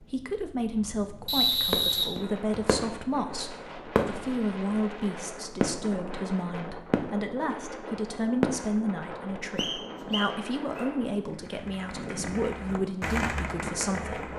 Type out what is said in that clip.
He could have made himself quite comfortable with a bed of soft moss, but the fear of wild beasts disturbed his mind, and at last he determined to spend the night in a tree. Now, if you were only able to get me out of this wood, you would indeed be good for something.